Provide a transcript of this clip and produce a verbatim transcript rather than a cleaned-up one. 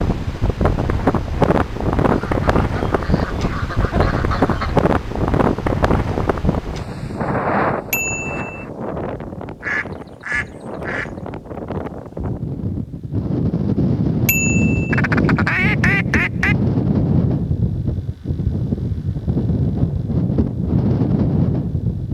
(no speech)